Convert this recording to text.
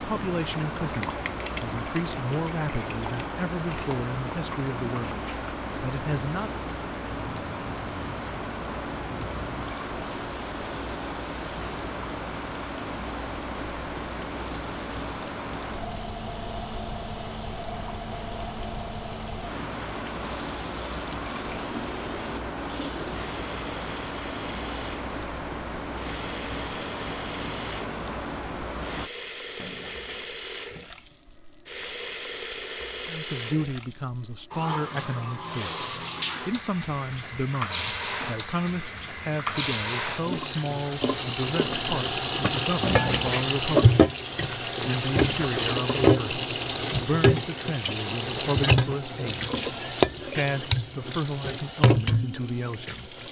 population in Christendom has increased more rapidly than ever before in the history of the world, but it has not of duty becomes a stronger economic force. It is sometimes bemoaned that economists have today so small a direct part of the government of our republic. In the interior of the earth, burns the treasures of the organiferous age, casts the fertilizing elements into the ocean,